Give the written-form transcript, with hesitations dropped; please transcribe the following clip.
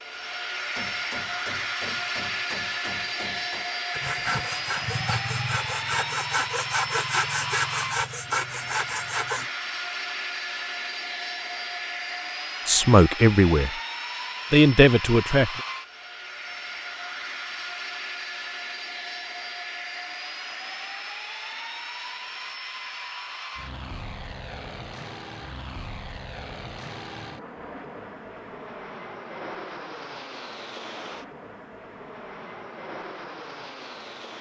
Smoke everywhere. They endeavoured to attract it.